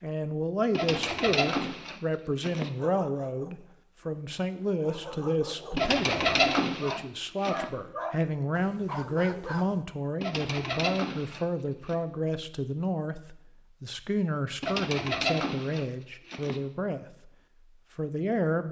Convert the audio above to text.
and we'll lay this fork representing railroad from St. Louis to this potato, which is Slouchburg. Having rounded the great promontory that had barred her further progress to the north, the schooner skirted its upper edge for their breath, for the air